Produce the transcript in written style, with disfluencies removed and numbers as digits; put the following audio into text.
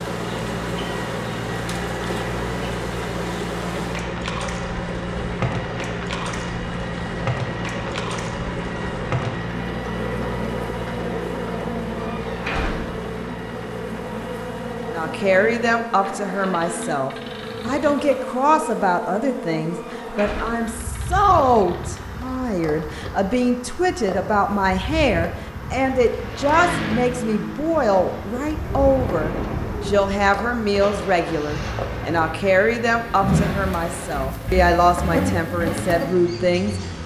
I'll carry them up to her myself. I don't get cross about other things, but I'm so tired of being twitted about my hair, and it just makes me boil right over. She'll have her meals regular, and I'll carry them up to her myself. I lost my temper and said rude things,